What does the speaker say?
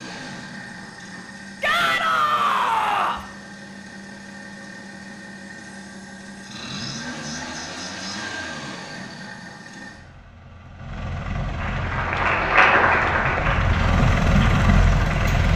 Get off!